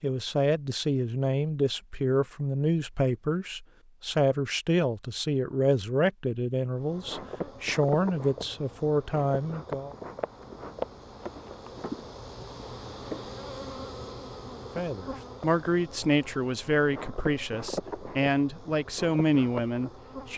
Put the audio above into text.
It was sad to see his name disappear from the newspapers, sadder still to see it resurrected at intervals, shorn of its aforetime feathers. Marguerite's nature was very capricious, and, like so many women,